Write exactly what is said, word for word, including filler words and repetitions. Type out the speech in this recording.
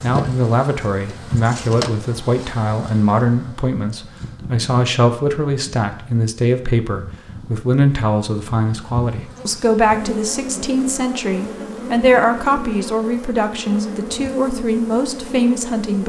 Now in the lavatory, immaculate with its white tile and modern appointments, I saw a shelf literally stacked in this day of paper with linen towels of the finest quality. Let's go back to the sixteenth century, and there are copies or reproductions of the two or three most famous hunting books.